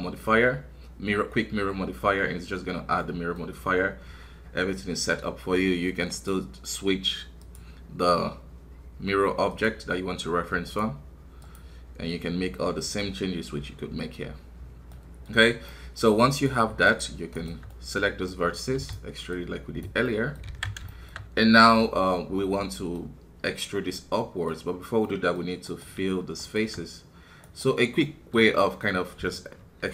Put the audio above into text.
modifier, quick mirror modifier, and it's just going to add the mirror modifier. Everything is set up for you. You can still switch the mirror object that you want to reference from, and you can make all the same changes which you could make here. Okay, so once you have that, you can select those vertices, extrude it like we did earlier, and now we want to extrude this upwards. But before we do that, we need to fill those faces. So a quick way of kind of just